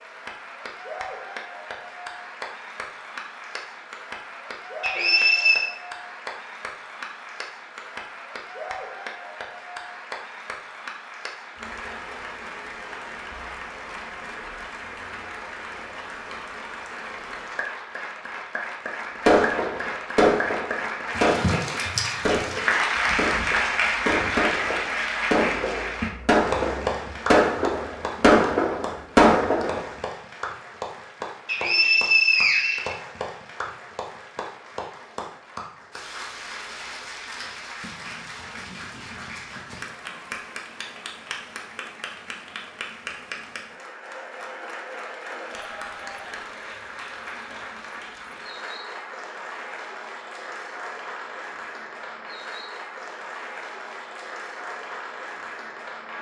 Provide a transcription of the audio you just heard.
(no speech)